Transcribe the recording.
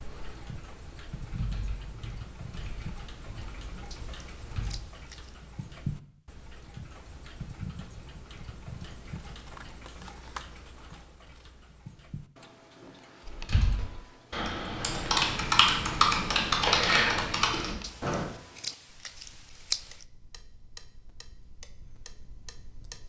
(no speech)